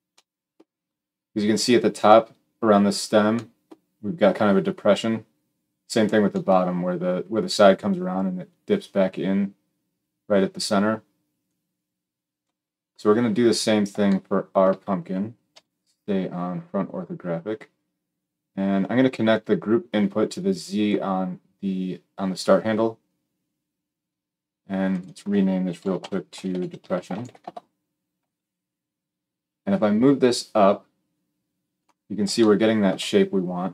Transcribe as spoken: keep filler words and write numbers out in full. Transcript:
As you can see at the top around the stem, we've got kind of a depression. Same thing with the bottom, where the where the side comes around and it dips back in right at the center. So we're going to do the same thing for our pumpkin. Stay on front orthographic. And I'm going to connect the group input to the Z on the on the start handle. And let's rename this real quick to depression. And if I move this up, you can see we're getting that shape we want.